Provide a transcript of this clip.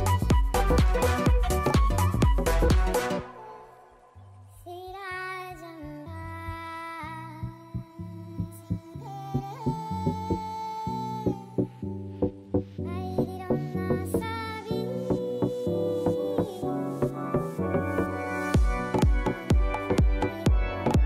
(no speech)